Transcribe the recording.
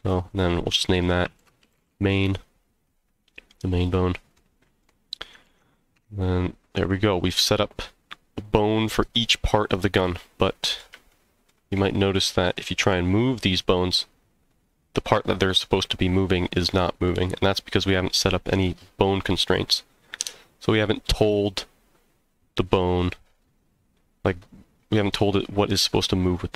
So then we'll just name that main, the main bone. And there we go. We've set up a bone for each part of the gun, but you might notice that if you try and move these bones, the part that they're supposed to be moving is not moving, and that's because we haven't set up any bone constraints. So we haven't told the bone, like, we haven't told it what is supposed to move with